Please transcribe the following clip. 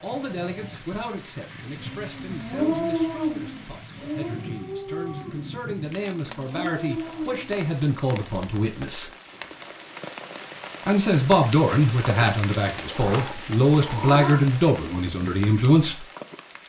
All the delegates, without exception, expressed themselves in the strongest possible heterogeneous terms concerning the nameless barbarity which they had been called upon to witness. And says Bob Doran, with the hat on the back of his poll, lowest blackguard in Dublin when he's under the influence.